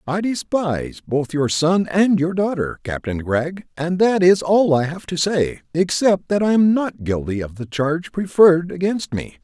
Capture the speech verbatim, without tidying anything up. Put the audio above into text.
I despise both your son and your daughter, Captain Gregg, and that is all I have to say, except that I am not guilty of the charge preferred against me.